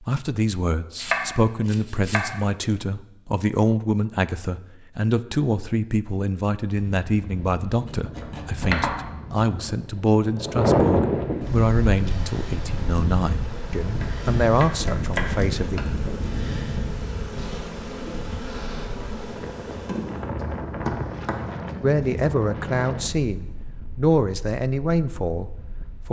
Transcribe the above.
After these words, spoken in the presence of my tutor, of the old woman Agatha, and of 2 or 3 people invited in that evening by the doctor, I fainted. I was sent to board in Strasbourg, where I remained until 1809. And there are such on the face of the... Rarely ever a cloud seen, nor is there any rainfall,